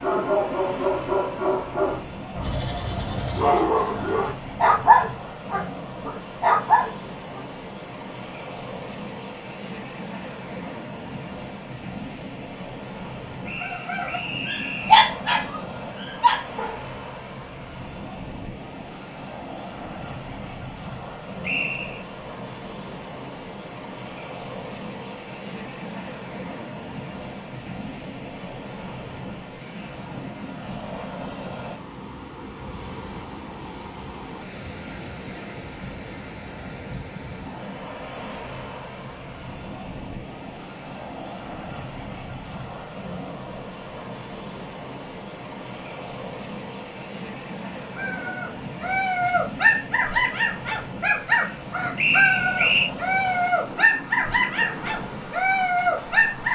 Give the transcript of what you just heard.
(no speech)